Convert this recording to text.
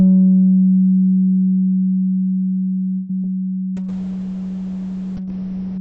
(no speech)